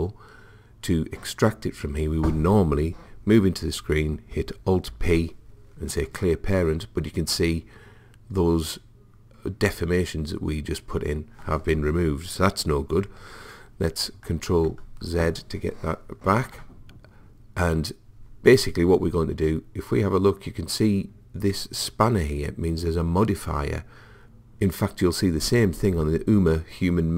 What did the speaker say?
to extract it from here, we would normally move into the screen, hit Alt-P and say clear parent, but you can see those deformations that we just put in have been removed, so that's no good. Let's Control Z to get that back. And basically what we're going to do, if we have a look, you can see this spanner here means there's a modifier. In fact, you'll see the same thing on the UMA human